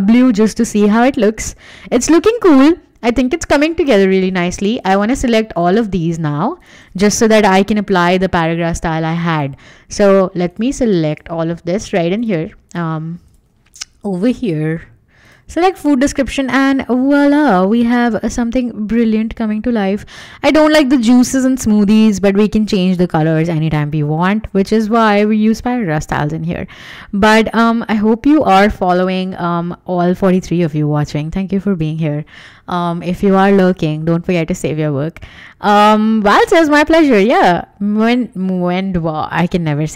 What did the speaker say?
blue just to see how it looks. It's looking cool. I think it's coming together really nicely. I want to select all of these now just so that I can apply the paragraph style I had. So let me select all of this right in here. Over here, select food description, and voila, we have something brilliant coming to life. I don't like the juices and smoothies, but we can change the colors anytime we want, which is why we use paragraph styles in here. But I hope you are following, all 43 of you watching. Thank you for being here. If you are lurking, don't forget to save your work. Val says, my pleasure. Yeah, when I can never say